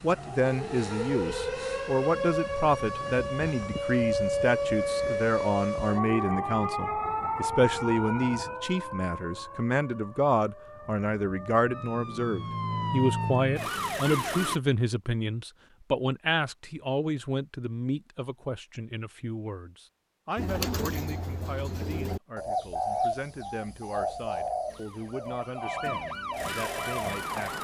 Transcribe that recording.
What then is the use, or what does it profit that many decrees and statutes thereon are made in the council, especially when these chief matters, commanded of God, are neither regarded nor observed? He was quiet, unobtrusive in his opinions, but when asked he always went to the meat of a question in a few words. I have accordingly compiled these articles and presented them to our side, who would not understand, that they might act